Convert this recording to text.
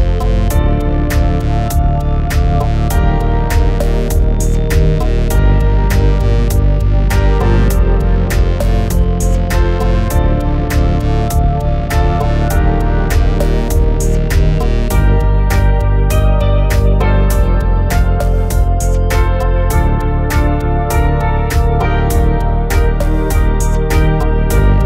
(no speech)